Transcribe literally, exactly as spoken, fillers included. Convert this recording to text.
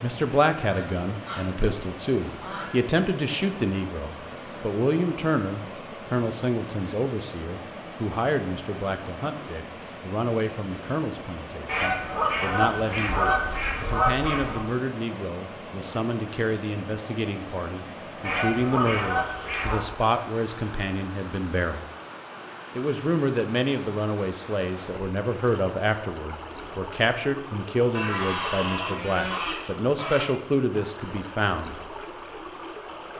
Mister Black had a gun and a pistol too. He attempted to shoot the Negro, but William Turner, Colonel Singleton's overseer, who hired Mister Black to hunt Dick, the runaway from the colonel's plantation, would not let him go. The companion of the murdered Negro was summoned to carry the investigating party, including the murderer, to the spot where his companion had been buried. It was rumored that many of the runaway slaves that were never heard of afterward were captured and killed in the woods by Mister Black, but no special clue to this could be found.